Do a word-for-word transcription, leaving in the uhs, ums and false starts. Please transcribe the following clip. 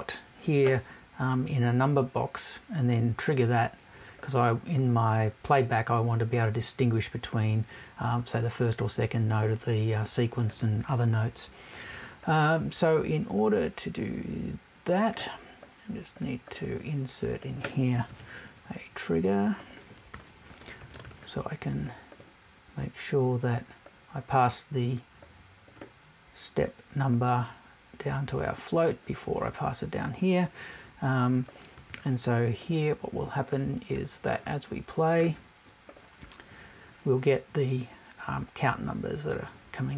here um, in a number box and then trigger that, because I in my playback I want to be able to distinguish between um, say the first or second note of the uh, sequence and other notes. Um, so in order to do that, I just need to insert in here a trigger so I can make sure that I pass the step number down to our float before I pass it down here. Um, and so here what will happen is that as we play, we'll get the um, count numbers that are coming